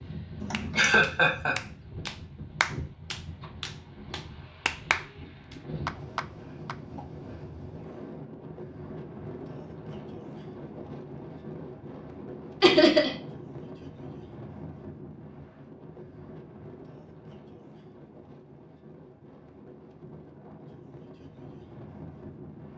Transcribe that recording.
(no speech)